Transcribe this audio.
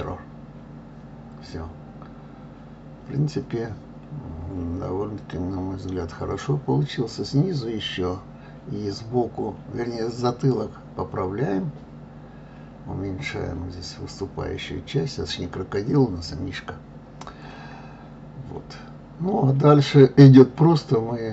Все. В принципе, довольно-таки, на мой взгляд, хорошо получился. Снизу еще и сбоку, вернее, затылок поправляем. Уменьшаем здесь выступающую часть. Это же не крокодил у нас, а мишка. Вот. Ну, а дальше идет просто мы